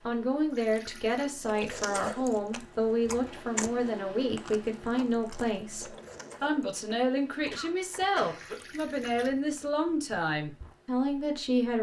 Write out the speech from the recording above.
On going there to get a site for our home, though we looked for more than a week, we could find no place. I'm but an ailing creature myself. I've been ailing this long time. Telling that she had